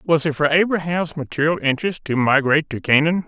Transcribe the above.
Was it for Abraham's material interest to migrate to Canaan?